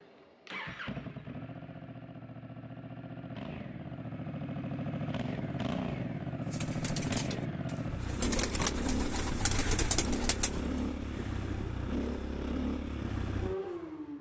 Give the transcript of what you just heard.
(no speech)